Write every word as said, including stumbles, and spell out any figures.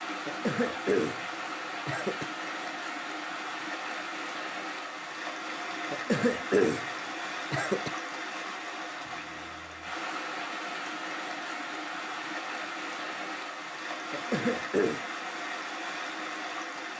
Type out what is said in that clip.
(no speech)